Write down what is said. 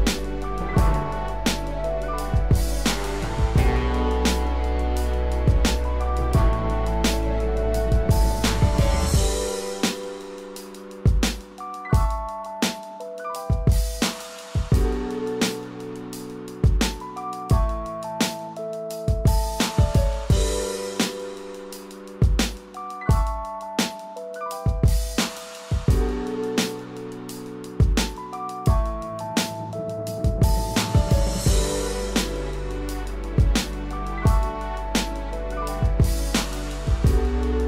(no speech)